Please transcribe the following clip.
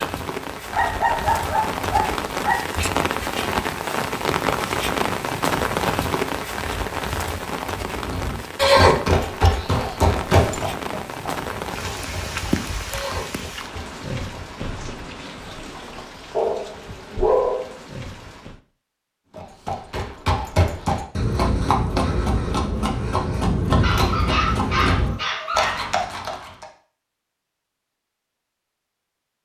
(no speech)